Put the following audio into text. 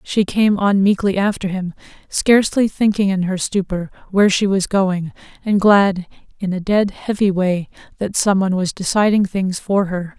She came on meekly after him, scarcely thinking in her stupor where she was going, and glad, in a dead, heavy way, that someone was deciding things for her.